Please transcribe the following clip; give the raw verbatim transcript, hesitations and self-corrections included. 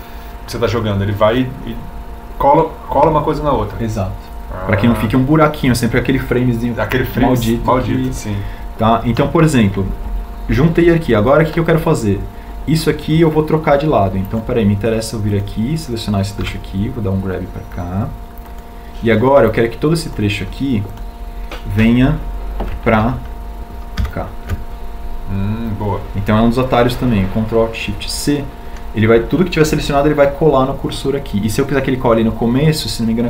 que você está jogando, ele vai e cola, cola uma coisa na outra. Exato. Ah. Para que não fique um buraquinho, sempre aquele framezinho aquele frame maldito. Maldito, que, sim. Tá? Então, por exemplo, juntei aqui, agora o que eu quero fazer? Isso aqui eu vou trocar de lado, então peraí, me interessa eu vir aqui, selecionar esse trecho aqui, vou dar um grab para cá. E agora eu quero que todo esse trecho aqui venha para cá. Hum, boa. Então é um dos atalhos também, control shift C. Ele vai, tudo que tiver selecionado ele vai colar no cursor aqui. E se eu quiser que ele cole no começo, se não me engano